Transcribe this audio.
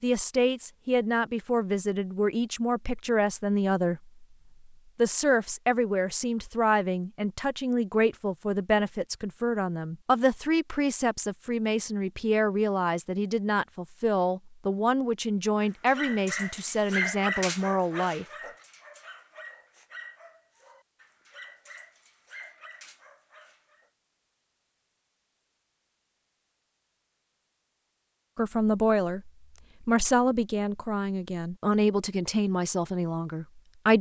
The estates he had not before visited were each more picturesque than the other. The serfs everywhere seemed thriving and touchingly grateful for the benefits conferred on them. Of the 3 precepts of Freemasonry Pierre realized that he did not fulfill the one which enjoined every Mason to set an example of moral life. From the boiler, Marcella began crying again, unable to contain myself any longer.